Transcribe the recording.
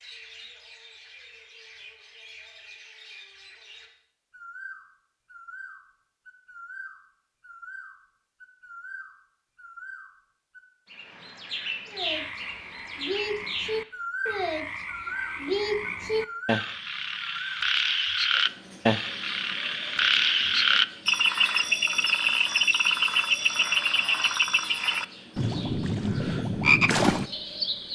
(no speech)